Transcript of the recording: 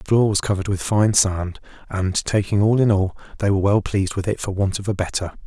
The floor was covered with fine sand, and, taking all in all, they were well pleased with it for want of a better.